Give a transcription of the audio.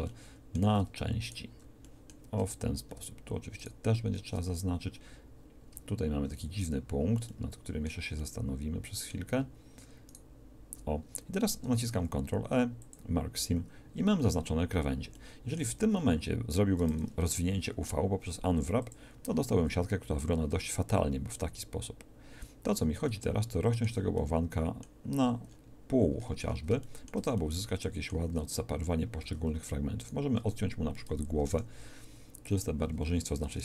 na części. O, w ten sposób. Tu oczywiście też będzie trzeba zaznaczyć. Tutaj mamy taki dziwny punkt, nad którym jeszcze się zastanowimy przez chwilkę. O, i teraz naciskam Ctrl-E, Mark Sim i mam zaznaczone krawędzie. Jeżeli w tym momencie zrobiłbym rozwinięcie UV poprzez Unwrap, to dostałbym siatkę, która wygląda dość fatalnie, bo w taki sposób. To, co mi chodzi teraz, to rozciąć tego bałwanka na pół chociażby, po to, aby uzyskać jakieś ładne odseparowanie poszczególnych fragmentów. Możemy odciąć mu na przykład głowę, czyste barbarzyństwo z naszej